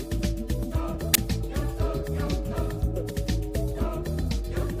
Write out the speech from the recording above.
(no speech)